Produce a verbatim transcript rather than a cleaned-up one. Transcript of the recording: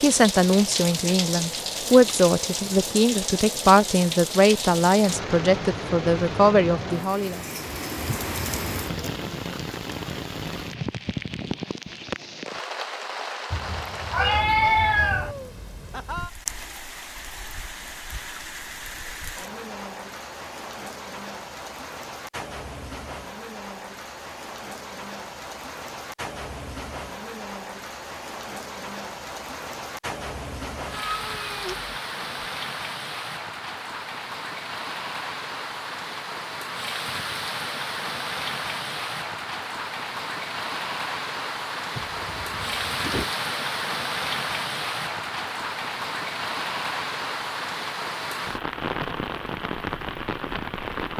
He sent a nuncio into England, who exhorted the king to take part in the great alliance projected for the recovery of the Holy Land.